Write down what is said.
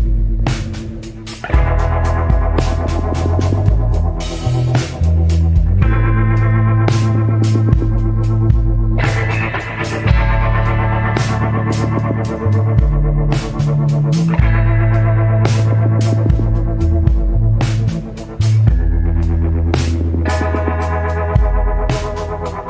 (no speech)